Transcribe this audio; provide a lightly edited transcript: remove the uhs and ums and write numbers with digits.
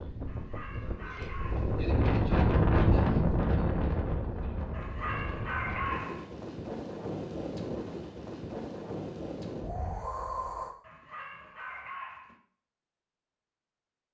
(no speech)